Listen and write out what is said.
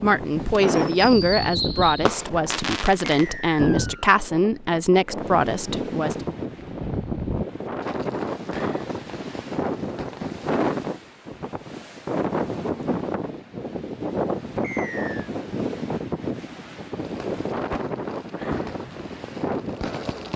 Martin Poyser the Younger, as the broadest, was to be president, and Mr. Casson, as next broadest, was to...